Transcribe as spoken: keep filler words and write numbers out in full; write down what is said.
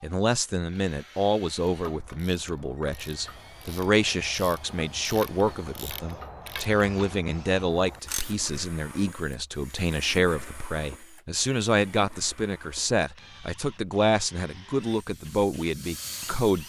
In less than a minute, all was over with the miserable wretches. The voracious sharks made short work of it with them, tearing living and dead alike to pieces in their eagerness to obtain a share of the prey. As soon as I had got the spinnaker set, I took the glass and had a good look at the boat we had becode